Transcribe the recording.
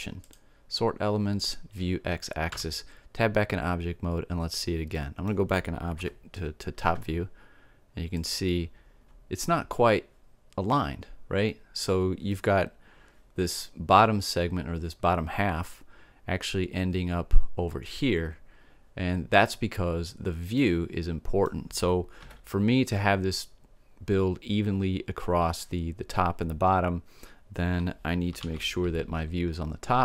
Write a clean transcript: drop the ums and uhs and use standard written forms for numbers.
Sort elements, view x-axis, tab back in object mode, and let's see it again. I'm going to go back in object to top view, and you can see it's not quite aligned, right? So you've got this bottom segment, or this bottom half, actually ending up over here, and that's because the view is important. So for me to have this build evenly across the top and the bottom, then I need to make sure that my view is on the top